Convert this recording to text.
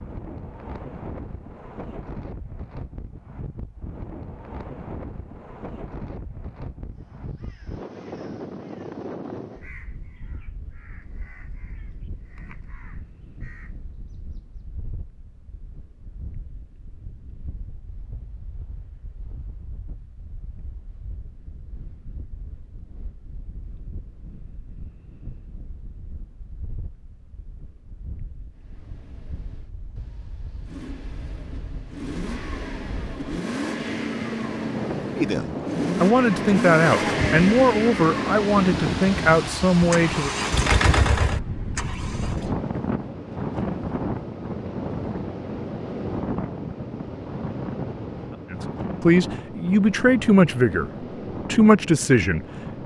I wanted to think that out, and moreover, I wanted to think out some way to... Please, you betrayed too much vigor, too much decision,